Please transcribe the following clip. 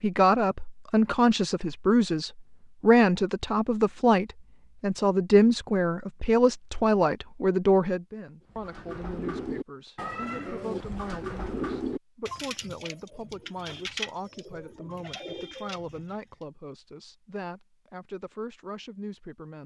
He got up, unconscious of his bruises, ran to the top of the flight, and saw the dim square of palest twilight where the door had been, chronicled in the newspapers, and had provoked a mild interest. But fortunately, the public mind was so occupied at the moment with the trial of a nightclub hostess that, after the first rush of newspaper men